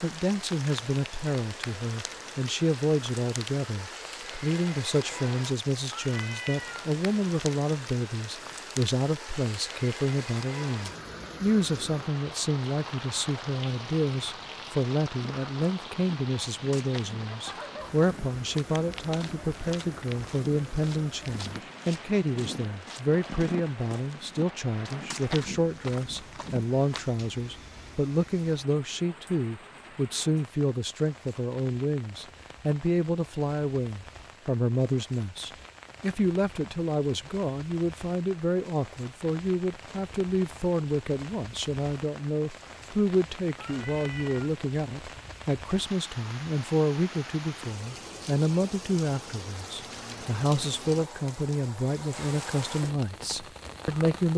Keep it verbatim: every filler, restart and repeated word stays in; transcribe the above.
But dancing has been a terror to her, and she avoids it altogether, pleading to such friends as Missus Jones that a woman with a lot of babies was out of place capering about a room. News of something that seemed likely to suit her ideas for Letty at length came to Missus Wardour's ears, whereupon she thought it time to prepare the girl for the impending change. And Katy was there, very pretty and bonny, still childish, with her short dress and long trousers, but looking as though she, too, would soon feel the strength of her own wings, and be able to fly away from her mother's nest. If you left it till I was gone, you would find it very awkward, for you would have to leave Thornwick at once, and I don't know who would take you while you were looking out. At Christmas time, and for a week or two before, and a month or two afterwards, the house is full of company and bright with unaccustomed lights, making